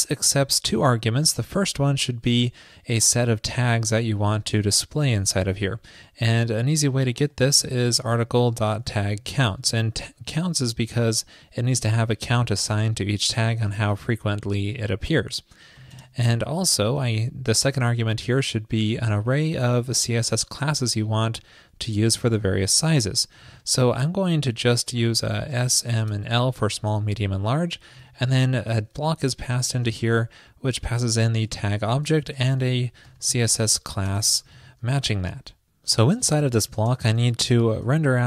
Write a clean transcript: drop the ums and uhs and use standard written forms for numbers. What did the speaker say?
accepts two arguments. The first one should be a set of tags that you want to display inside of here. And an easy way to get this is article.tag_counts. And counts is because it needs to have a count assigned to each tag on how frequently it appears. And also, the second argument here should be an array of CSS classes you want to use for the various sizes. So I'm going to just use S, M, and L for small, medium, and large, and then a block is passed into here, which passes in the tag object and a CSS class matching that. So inside of this block, I need to render out